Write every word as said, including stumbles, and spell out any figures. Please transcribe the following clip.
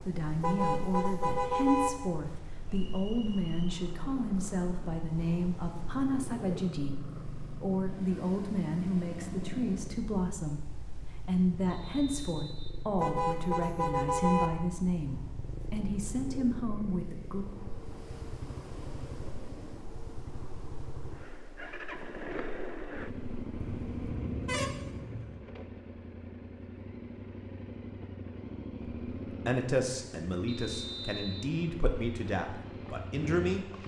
The daimyo ordered that henceforth the old man should call himself by the name of Hanasakajiji, or the old man who makes the trees to blossom, and that henceforth all were to recognize him by his name. And he sent him home with good. Anytus and Meletus can indeed put me to death, but injure me